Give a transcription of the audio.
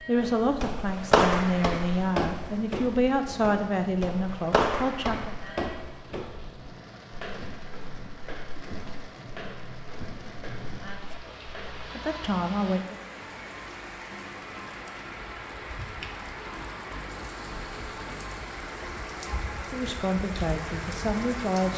There is a lot of planks lying there in the yard, and if you'll be outside about 11 o'clock, I'll chuck it." At that time I went to respond to vaguely to some reply of